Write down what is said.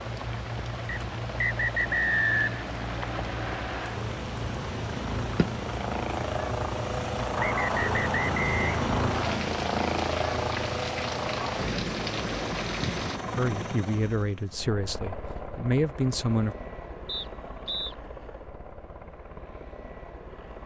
Hurry, he reiterated seriously. It may have been someone of